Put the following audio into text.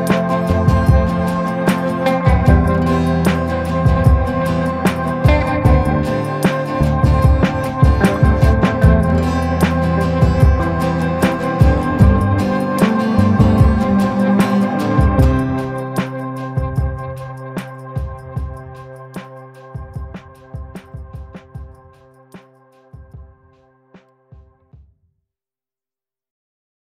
(no speech)